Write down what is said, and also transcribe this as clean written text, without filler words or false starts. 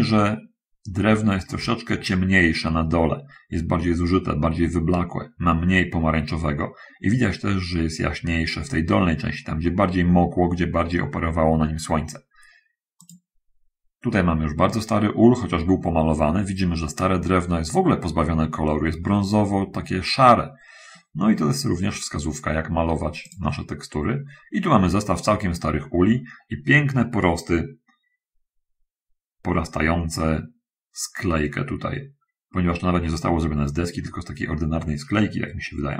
że drewno jest troszeczkę ciemniejsze na dole, jest bardziej zużyte, bardziej wyblakłe, ma mniej pomarańczowego i widać też, że jest jaśniejsze w tej dolnej części, tam gdzie bardziej mokło, gdzie bardziej operowało na nim słońce. Tutaj mamy już bardzo stary ul, chociaż był pomalowany. Widzimy, że stare drewno jest w ogóle pozbawione koloru, jest brązowo, takie szare. No i to jest również wskazówka, jak malować nasze tekstury. I tu mamy zestaw całkiem starych uli i piękne porosty porastające sklejkę tutaj, ponieważ to nawet nie zostało zrobione z deski, tylko z takiej ordynarnej sklejki, jak mi się wydaje.